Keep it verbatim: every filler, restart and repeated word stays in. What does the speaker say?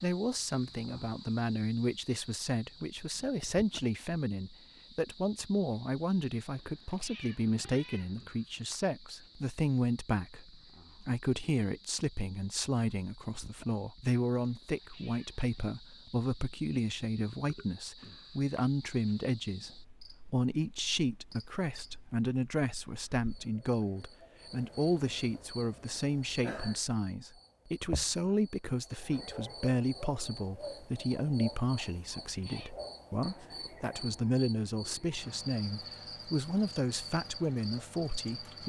There was something about the manner in which this was said which was so essentially feminine that once more I wondered if I could possibly be mistaken in the creature's sex. The thing went back. I could hear it slipping and sliding across the floor. They were on thick white paper of a peculiar shade of whiteness with untrimmed edges. On each sheet a crest and an address were stamped in gold, and all the sheets were of the same shape and size. It was solely because the feat was barely possible that he only partially succeeded. What? That was the milliner's auspicious name, was one of those fat women of forty